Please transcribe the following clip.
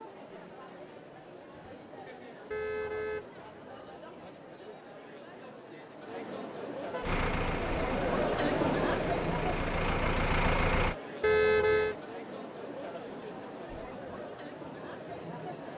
(no speech)